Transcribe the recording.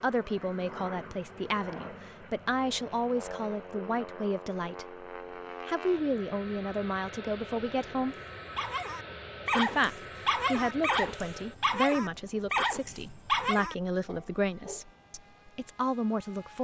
Other people may call that place the Avenue, but I shall always call it the White Way of Delight. Have we really only another mile to go before we get home?" In fact, he had looked at 20 very much as he looked at 60, lacking a little of the grayness. "It's all the more to look